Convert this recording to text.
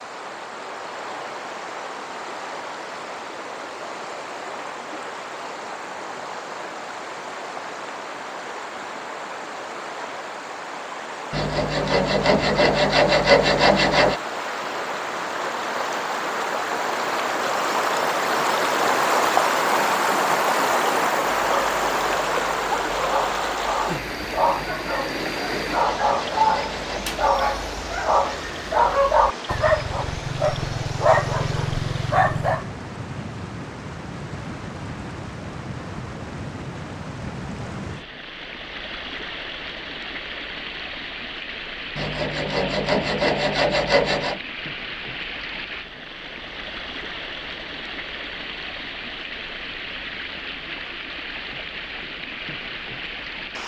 (no speech)